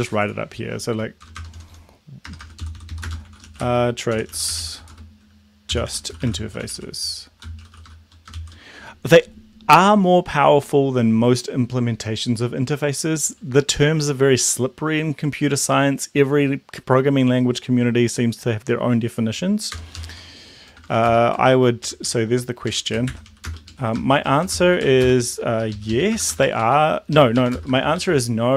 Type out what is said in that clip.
just write it up here. So like traits just interfaces. They are more powerful than most implementations of interfaces. The terms are very slippery in computer science. Every programming language community seems to have their own definitions. So there's the question. My answer is yes, they are. No, my answer is no.